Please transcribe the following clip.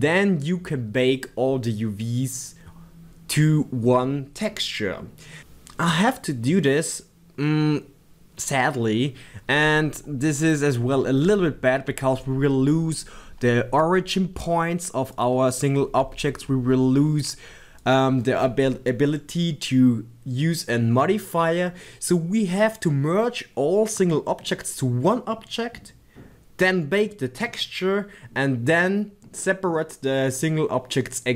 then you can bake all the UVs to one texture. I have to do this, sadly, and this is as well a little bit bad because we will lose the origin points of our single objects. We will lose the ability to use a modifier. So we have to merge all single objects to one object, then bake the texture, and then separate the single objects again.